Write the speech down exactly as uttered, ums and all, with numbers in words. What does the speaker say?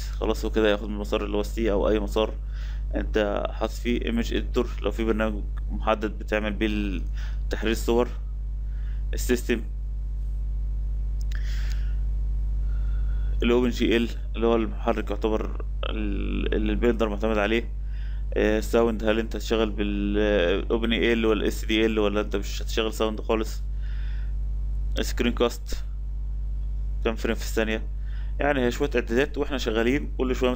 خلاص هو كده ياخد من المسار اللي هو السي او اي مسار انت حاطط فيه ايمج اديتور. لو في برنامج محدد بتعمل بيه تحرير الصور، السيستم، الاوبن جي ال اللي هو المحرك يعتبر اللي البلندر معتمد عليه، الساوند هل انت هتشتغل بالاوبن اي ال ولا اس دي ال ولا انت مش هتشتغل ساوند خالص، سكرين كاست كام فريم في الثانيه، يعني هي شويه اعدادات واحنا شغالين كل شويه